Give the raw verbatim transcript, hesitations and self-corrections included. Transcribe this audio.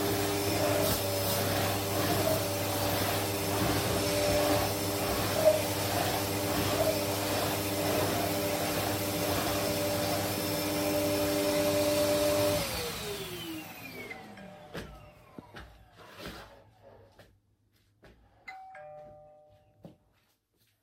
(no speech)